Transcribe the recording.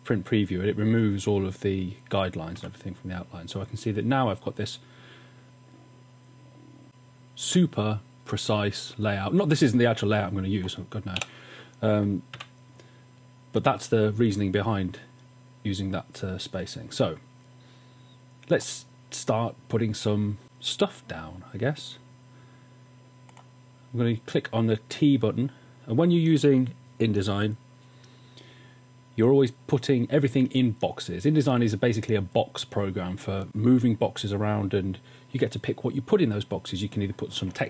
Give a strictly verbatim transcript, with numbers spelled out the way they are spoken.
print preview it, it removes all of the guidelines and everything from the outline. So I can see that now I've got this super precise layout. Not this isn't the actual layout I'm going to use, oh god no. Um, but that's the reasoning behind using that uh, spacing. So let's start putting some stuff down, I guess. I'm going to click on the T button, and when you're using InDesign, you're always putting everything in boxes. InDesign is basically a box program for moving boxes around, and you get to pick what you put in those boxes. You can either put some text